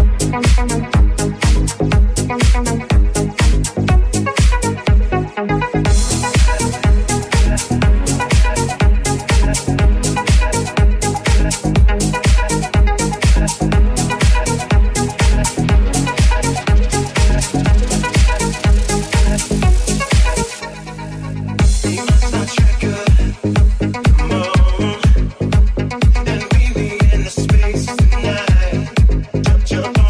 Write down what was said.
(no speech)